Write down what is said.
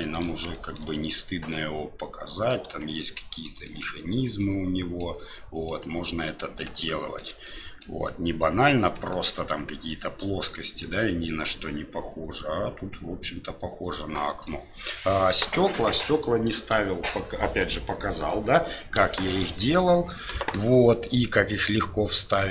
Нам уже как бы не стыдно его показать, там есть какие-то механизмы у него, вот, можно это доделывать. Вот, не банально просто там какие-то плоскости, да, и ни на что не похоже, а тут, в общем-то, похоже на окно. Стекла не ставил, опять же, показал, да, как я их делал, вот, и как их легко вставить.